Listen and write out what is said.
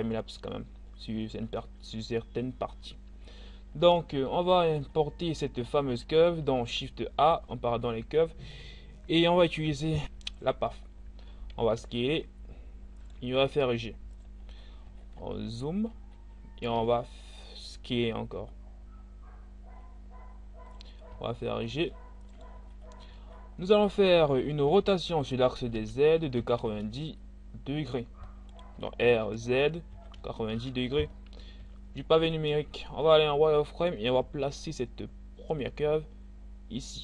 Timelapse quand même sur certaines parties. Donc on va importer cette fameuse curve dans Shift A, on part dans les curves et on va utiliser la path. On va scaler, il va faire G. On zoom et on va scaler encore. On va faire G. Nous allons faire une rotation sur l'axe des Z de 90 degrés. Donc RZ 90 degrés. Du pavé numérique, on va aller en wireframe et on va placer cette première curve ici.